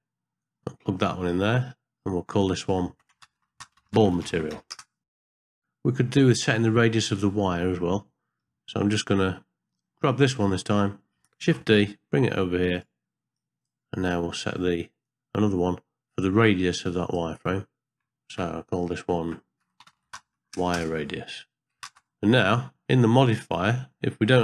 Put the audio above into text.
I'll plug that one in there, and we'll call this one ball material. We could do with setting the radius of the wire as well. So I'm just going to grab this one this time, Shift D, bring it over here, and now we'll set another one for the radius of that wireframe. So I'll call this one wire radius. And now in the modifier, if we don't